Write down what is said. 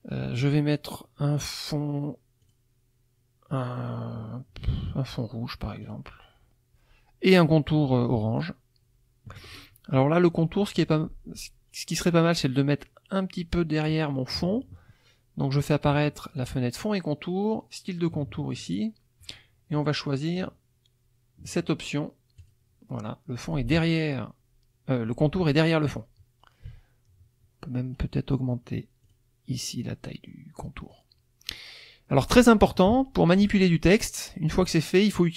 Je vais mettre un fond rouge par exemple, et un contour orange. Alors là, le contour, ce qui serait pas mal, c'est de le mettre un petit peu derrière mon fond. Donc je fais apparaître la fenêtre fond et contour, style de contour ici, et on va choisir cette option. Voilà, le fond est derrière, le contour est derrière le fond. On peut même peut-être augmenter ici la taille du contour. Alors très important, pour manipuler du texte, une fois que c'est fait, il faut